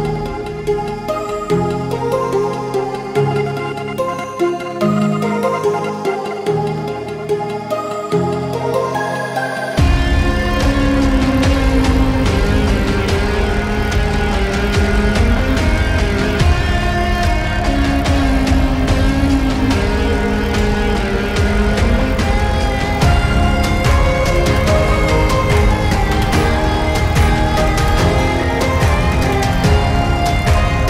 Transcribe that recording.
(no speech)